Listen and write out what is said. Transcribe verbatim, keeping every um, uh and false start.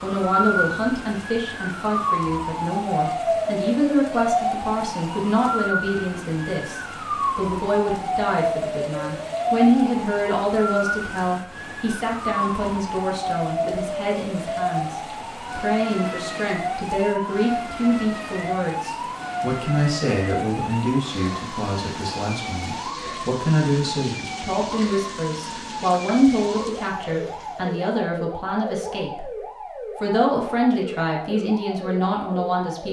Onawanna will hunt and fish and fight for you, but no more. And even the request of the parson could not win obedience in this, though the boy would have died for the good man. When he had heard all there was to tell, he sat down upon his doorstone with his head in his hands, praying for strength to bear a grief too deep for words. What can I say that will induce you to pause at this last moment? What can I do to save you? Talked in whispers, while one told of the capture and the other of a plan of escape. For though a friendly tribe, these Indians were not Onawanda's people.